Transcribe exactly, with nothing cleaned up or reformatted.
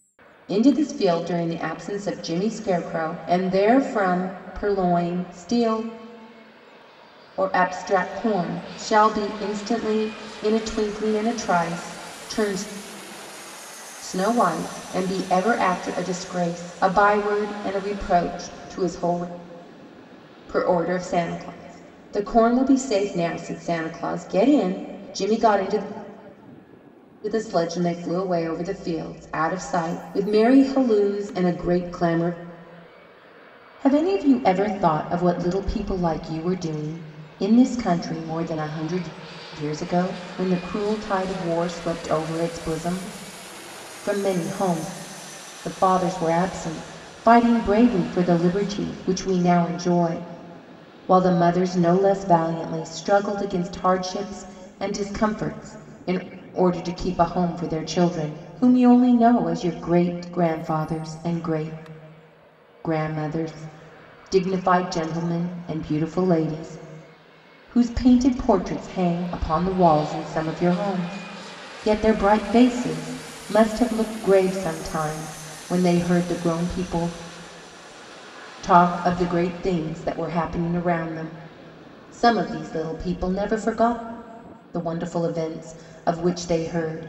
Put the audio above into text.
into this field during the absence of Jimmy Scarecrow, and therefrom purloin, steal, or abstract corn, shall be instantly, in a twinkling and a trice, turned snow white, and be ever after a disgrace, a byword, and a reproach to his whole race, per order of Santa Claus. The corn will be safe now, said Santa Claus. Get in. Jimmy got into the sledge, and they flew away over the fields, out of sight, with merry halloos and a great clamor. Have any of you ever thought of what little people like you were doing in this country more than a hundred years ago, when the cruel tide of war swept over its bosom? From many homes the fathers were absent, fighting bravely for the liberty which we now enjoy, while the mothers no less valiantly struggled against hardships and discomforts in order to keep a home for their children, whom you only know as your great-grandfathers and great-grandmothers, dignified gentlemen and beautiful ladies, whose painted portraits hang upon the walls in some of your homes. Yet their bright faces must have looked grave sometimes when they heard the grown people talk of the great things that were happening around them. Some of these little people never forgot the wonderful events of which they heard,